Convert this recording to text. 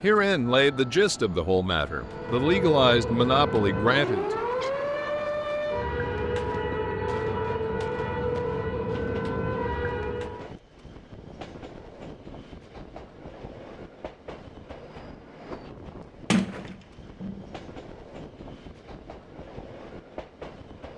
Herein lay the gist of the whole matter, the legalized monopoly granted to